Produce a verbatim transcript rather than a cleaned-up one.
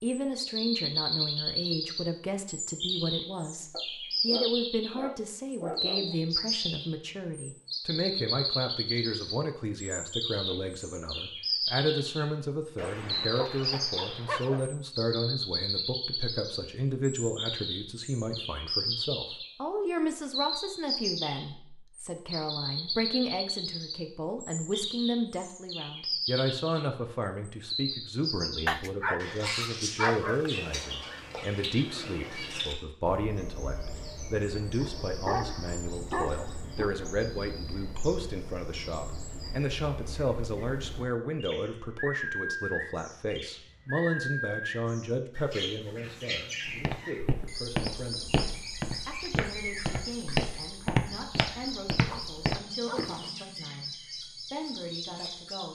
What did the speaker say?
Even a stranger not knowing her age would have guessed it to be what it was. Yet it would have been hard to say what gave the impression of maturity. To make him, I clapped the gaiters of one ecclesiastic round the legs of another, added the sermons of a third and the character of a fourth, and so let him start on his way in the book to pick up such individual attributes as he might find for himself. "Oh, you're Missus Ross's nephew, then," said Caroline, breaking eggs into her cake bowl and whisking them deftly round. Yet I saw enough of farming to speak exuberantly in political addresses of the joy of early rising, and the deep sleep, both of body and intellect, that is induced by honest manual toil. There is a red, white, and blue post in front of the shop, and the shop itself has a large square window out of proportion to its little flat face. Mullins and Bagshaw and Judge Pepperly and the rest are, you personal friends. After dinner they played games and cracked nuts and roasted apples until the clock struck nine. Then Bertie got up to go.